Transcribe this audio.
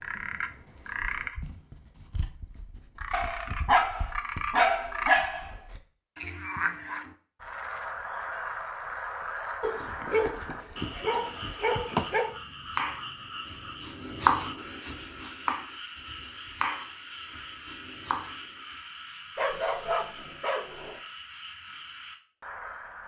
(no speech)